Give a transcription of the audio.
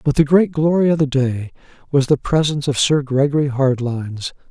But the great glory of the day was the presence of Sir Gregory Hardlines,